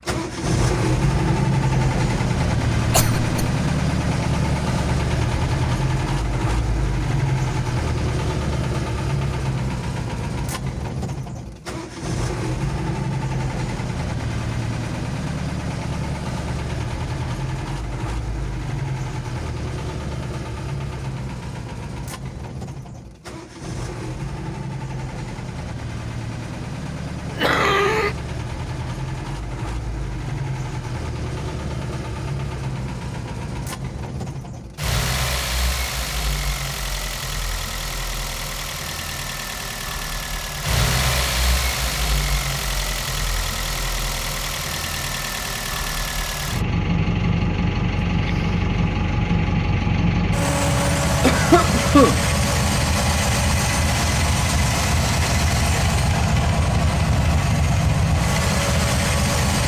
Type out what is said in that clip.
(no speech)